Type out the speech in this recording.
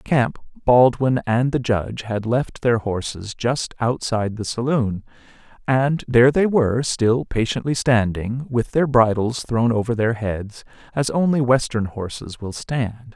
Camp, Baldwin, and the judge had left their horses just outside the saloon, and there they were, still patiently standing, with their bridles thrown over their heads, as only Western horses will stand.